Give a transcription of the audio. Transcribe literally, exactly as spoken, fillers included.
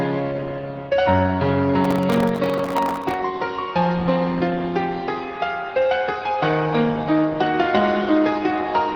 (no speech)